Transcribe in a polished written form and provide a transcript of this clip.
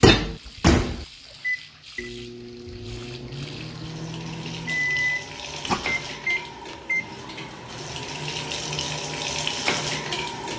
(no speech)